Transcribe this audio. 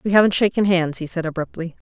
"We haven't shaken hands," he said abruptly.